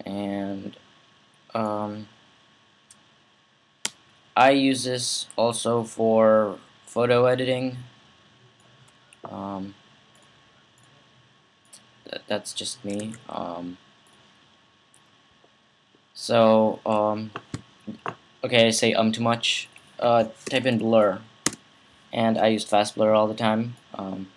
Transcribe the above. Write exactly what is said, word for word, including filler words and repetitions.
and um, I use this also for photo editing. Um, th that's just me. Um, so, um, okay, I say um too much. Uh, type in blur, and I use fast blur all the time. Um,